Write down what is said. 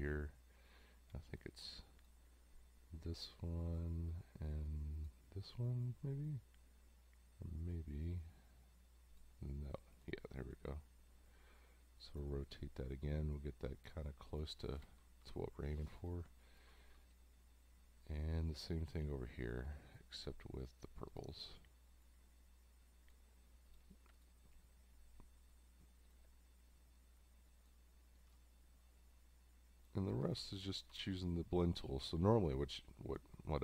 here. I think it's this one and this one, maybe? Or maybe no. Yeah, there we go. So we'll rotate that again. We'll get that kind of close to what we're aiming for. And the same thing over here, except with the purples. And the rest is just choosing the blend tool. So normally what